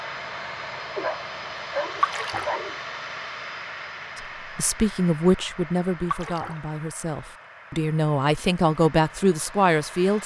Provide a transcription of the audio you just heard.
The speaking of which would never be forgotten by herself. Dear no, I think I'll go back through the Squire's field.